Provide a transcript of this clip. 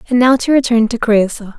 And now to return to Creosote.